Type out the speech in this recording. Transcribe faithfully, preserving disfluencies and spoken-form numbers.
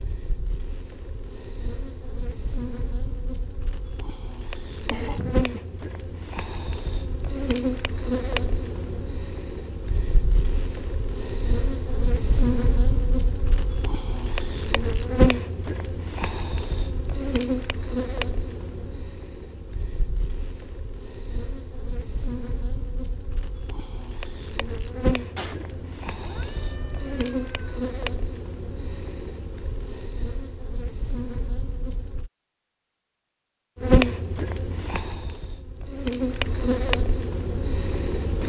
(no speech)